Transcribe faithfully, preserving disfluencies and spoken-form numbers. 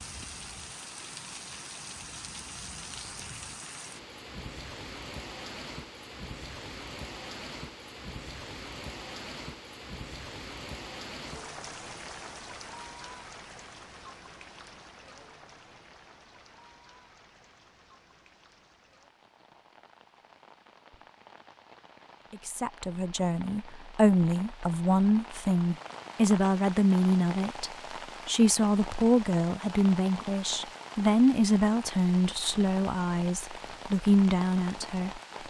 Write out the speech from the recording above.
Except of her journey, only of one thing. Isabel read the meaning of it. She saw the poor girl had been vanquished. Then Isabel turned slow eyes, looking down at her.